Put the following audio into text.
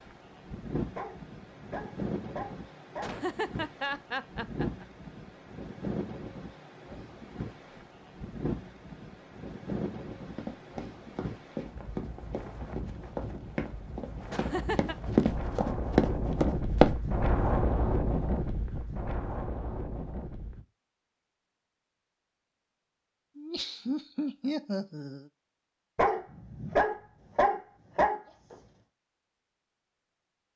(no speech)